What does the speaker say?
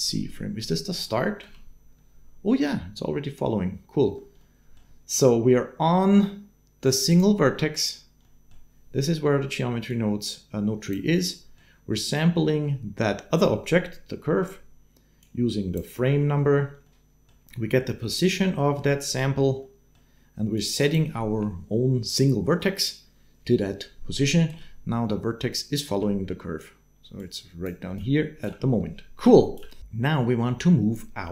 C-frame. Is this the start? Oh yeah, it's already following. Cool. So we are on the single vertex. This is where the geometry node tree is. We're sampling that other object, the curve, using the frame number. We get the position of that sample, and we're setting our own single vertex to that position. Now the vertex is following the curve. So it's right down here at the moment. Cool. Now we want to move our